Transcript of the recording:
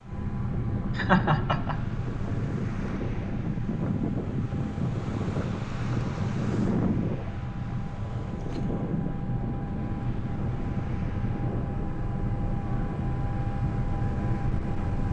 (no speech)